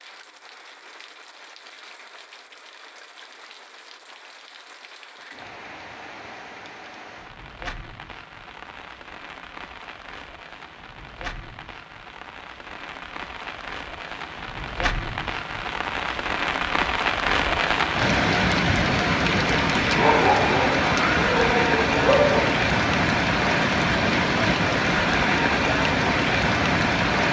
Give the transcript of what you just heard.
(no speech)